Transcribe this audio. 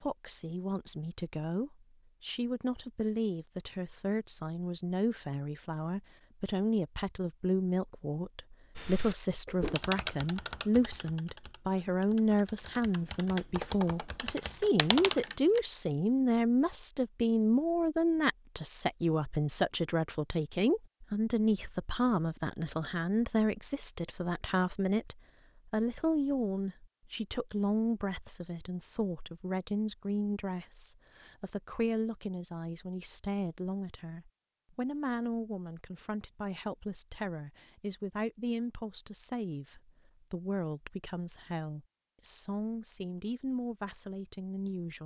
Foxy wants me to go." She would not have believed that her third sign was no fairy flower, but only a petal of blue milkwort, little sister of the bracken, loosened by her own nervous hands the night before. "But it do seem there must have been more than that to set you up in such a dreadful taking." Underneath the palm of that little hand there existed for that half-minute a little yawn. She took long breaths of it and thought of Reddin's green dress, of the queer look in his eyes when he stared long at her. When a man or woman confronted by helpless terror is without the impulse to save, the world becomes hell. His song seemed even more vacillating than usual.